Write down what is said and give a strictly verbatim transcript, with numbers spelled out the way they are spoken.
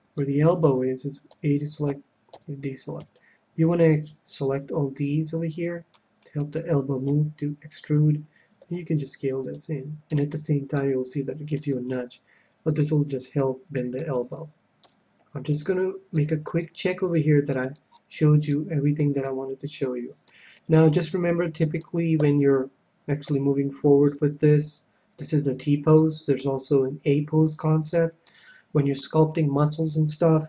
where the elbow is, is A to select and deselect. You want to select all these over here to help the elbow move to extrude. You can just scale this in, and at the same time you'll see that it gives you a nudge, but this will just help bend the elbow. I'm just going to make a quick check over here that I showed you everything that I wanted to show you. Now just remember, typically when you're actually moving forward with this, this is a T-pose. There's also an A-pose concept. When you're sculpting muscles and stuff,